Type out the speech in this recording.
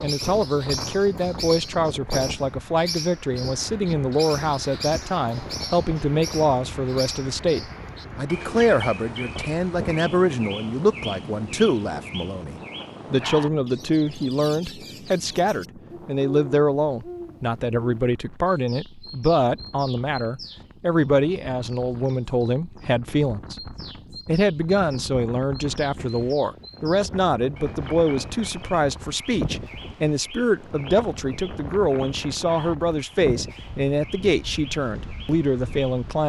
and that Tulliver had carried that boy's trouser patch like a flag to victory and was sitting in the lower house at that time, helping to make laws for the rest of the state. "I declare, Hubbard, you're tanned like an aboriginal, and you look like one too," laughed Maloney. The children of the two, he learned, had scattered, and they lived there alone. Not that everybody took part in it, but, on the matter, everybody, as an old woman told him, had feelings. It had begun, so he learned, just after the war. The rest nodded, but the boy was too surprised for speech, and the spirit of deviltry took the girl when she saw her brother's face, and at the gate she turned, leader of the failing clan.